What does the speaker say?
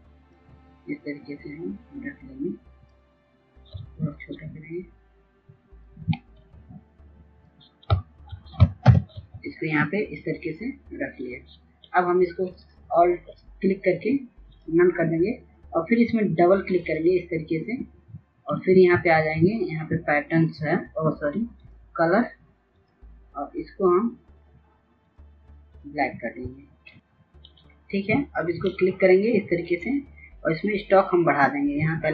इस तरीके से हम रख लेंगे, थोड़ा छोटा करेंगे। इसको यहाँ पे इस तरीके से रख लिया। अब हम इसको ऑल्ट क्लिक करके नन कर देंगे और फिर इसमें डबल क्लिक करेंगे इस तरीके से और फिर यहाँ पे आ जाएंगे। यहाँ पे पैटर्न्स है और सॉरी कलर, और इसको हम ब्लैक कर देंगे। ठीक है, अब इसको क्लिक करेंगे इस तरीके से और इसमें स्टॉक हम बढ़ा देंगे। यहाँ